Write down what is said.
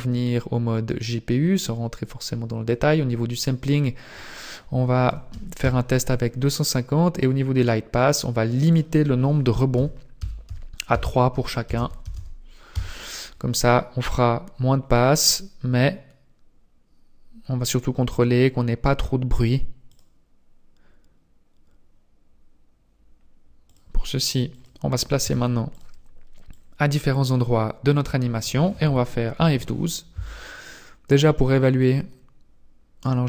venir au mode GPU sans rentrer forcément dans le détail. Au niveau du sampling, on va faire un test avec 250 et au niveau des light pass, on va limiter le nombre de rebonds à 3 pour chacun. Comme ça, on fera moins de passes, mais on va surtout contrôler qu'on n'ait pas trop de bruit. Pour ceci, on va se placer maintenant à différents endroits de notre animation et on va faire un F12. Déjà pour évaluer, alors